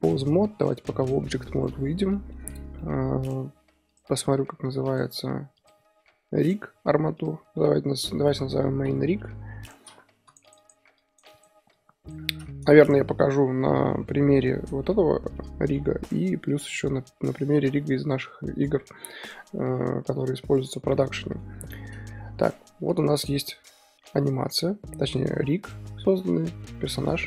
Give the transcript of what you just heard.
Pose Mode. Давайте пока в Object Mode выйдем. Посмотрю, как называется Rig арматур. Давайте назовем Main Rig. Наверное, я покажу на примере вот этого рига и плюс еще на примере рига из наших игр, которые используются в продакшене. Так, вот у нас есть анимация, точнее риг созданный, персонаж.